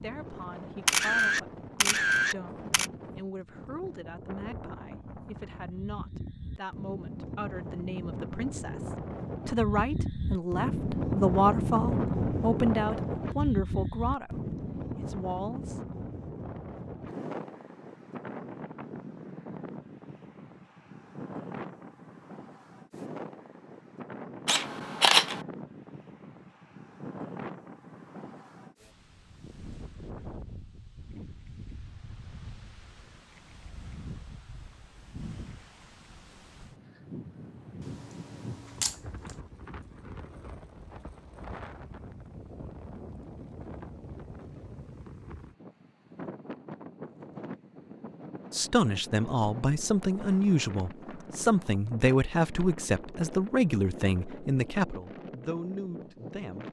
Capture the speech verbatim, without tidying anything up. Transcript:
Thereupon he caught up a great stone, and would have hurled it at the magpie, if it had not, that moment, uttered the name of the princess. To the right and left of the waterfall opened out a wonderful grotto. Its walls astonished them all by something unusual, something they would have to accept as the regular thing in the capital, though new to them